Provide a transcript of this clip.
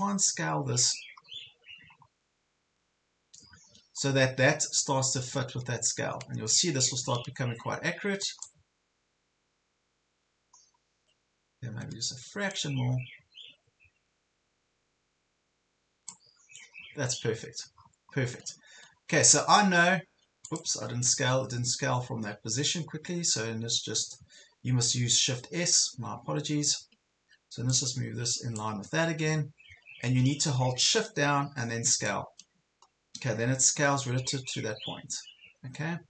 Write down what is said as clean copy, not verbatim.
scale this so that that starts to fit with that scale. And you'll see this will start becoming quite accurate. Then maybe just a fraction more. That's perfect. Perfect. Okay, so I know, oops, I didn't scale, it didn't scale from that position quickly. So in this just, you must use Shift S, my apologies. So let's just move this in line with that again. And you need to hold Shift down and then scale. Okay, then it scales relative to that point. Okay.